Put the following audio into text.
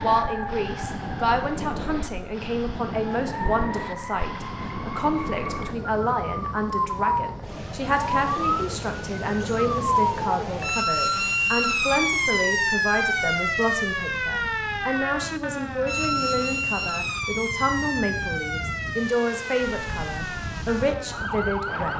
While in Greece, Guy went out hunting and came upon a most wonderful sight, a conflict between a lion and a dragon. She had carefully constructed and joined the stiff cardboard covers, and plentifully provided them with blotting paper. And now she was embroidering the linen cover with autumnal maple leaves, in Dora's favourite colour, a rich, vivid red.